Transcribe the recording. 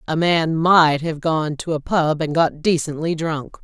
A man might have gone to a pub and got decently drunk.